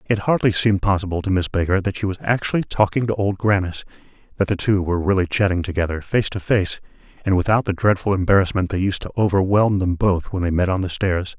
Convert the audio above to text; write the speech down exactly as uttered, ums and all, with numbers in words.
It hardly seemed possible to Miss Baker that she was actually talking to Old Grannis, that the two were really chatting together, face to face, and without the dreadful embarrassment that used to overwhelm them both when they met on the stairs.